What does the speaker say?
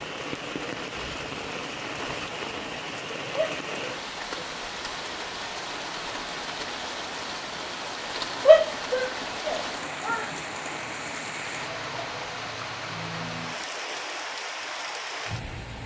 (no speech)